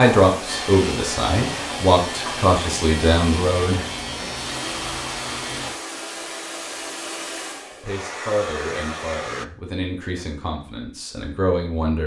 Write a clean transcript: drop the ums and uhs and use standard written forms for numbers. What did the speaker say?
I dropped over the side, walked cautiously down the road, paced farther and farther with an increasing confidence and a growing wonder